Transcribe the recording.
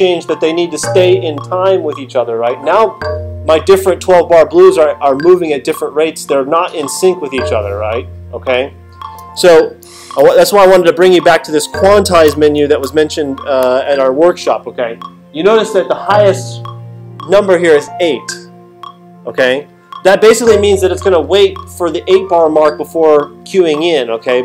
change that they need to stay in time with each other, right? Now my different 12-bar blues are moving at different rates. They're not in sync with each other, right? Okay? So that's why I wanted to bring you back to this quantize menu that was mentioned at our workshop, okay? You notice that the highest number here is 8, okay? That basically means that it's going to wait for the 8-bar mark before queuing in, okay?